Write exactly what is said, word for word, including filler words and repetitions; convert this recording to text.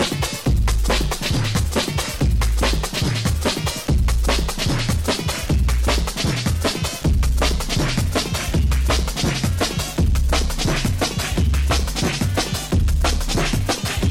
(no speech)